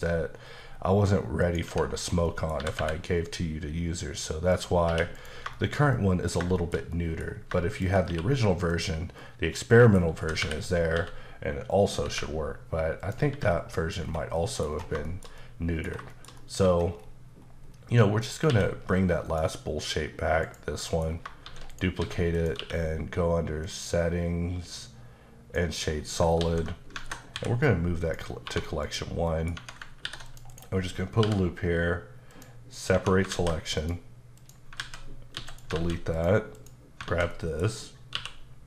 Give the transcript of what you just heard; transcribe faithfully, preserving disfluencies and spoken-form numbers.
that I wasn't ready for it to smoke on if I gave to you to users. So that's why the current one is a little bit neutered. But if you have the original version, the experimental version is there, and it also should work. But I think that version might also have been neutered. So, you know, we're just going to bring that last bowl shape back, this one, duplicate it, and go under settings and shade solid. And we're going to move that to collection one. And we're just going to put a loop here, separate selection, delete that, grab this,